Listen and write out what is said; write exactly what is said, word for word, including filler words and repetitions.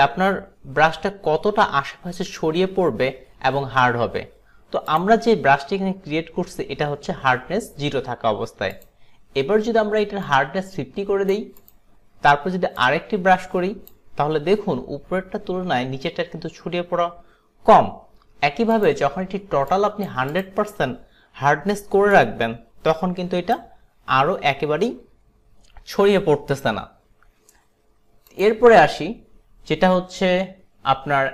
আপনার ব্রাশটা কতটা আশেপাশে ছড়িয়ে পড়বে এবং হার্ড হবে। তো আমরা যে ব্রাশটি এখানে ক্রিয়েট করছি এটা হচ্ছে হার্ডনেস জিরো থাকা অবস্থায়। এবার যদি আমরা এটার হার্ডনেস ফিফটি করে দেই, তারপর যদি আরেকটি ব্রাশ করি, তাহলে দেখুন উপরেরটার তুলনায় নিচেরটা কিন্তু ছড়িয়ে পড়া কম। একইভাবে যখন এটি টোটাল আপনি হান্ড্রেড পার্সেন্ট হার্ডনেস করে রাখবেন, তখন কিন্তু এটা আরো একেবারেই ছড়িয়ে পড়তেছে না। এরপরে আসি যেটা হচ্ছে আপনার